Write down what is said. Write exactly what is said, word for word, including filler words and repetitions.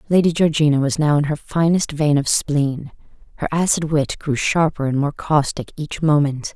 Lady Georgina was now in her finest vein of spleen. Her acid wit grew sharper and more caustic each moment,